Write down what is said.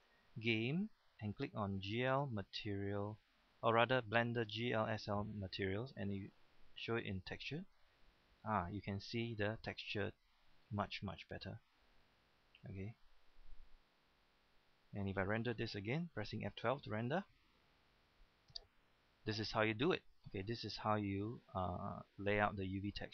game and click on GL material, or rather Blender GLSL materials, and you show it in texture. You can see the texture much better. Okay, and if I render this again, pressing F12 to render, this is how you do it. Okay, this is how you lay out the UV texture.